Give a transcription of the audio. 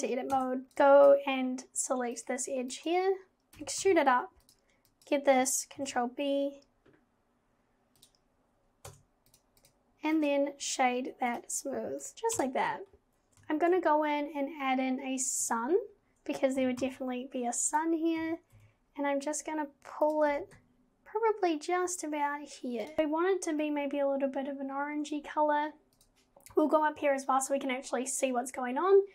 to edit mode, go and select this edge here, extrude it up, get this, Control B, and then shade that smooth, just like that. I'm going to go in and add in a sun, because there would definitely be a sun here, and I'm just going to pull it probably just about here. I want it to be maybe a little bit of an orangey color. We'll go up here as well so we can actually see what's going on.